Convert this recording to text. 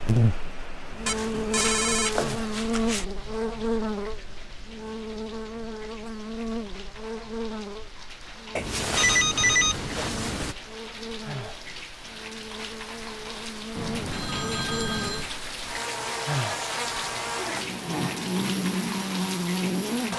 (no speech)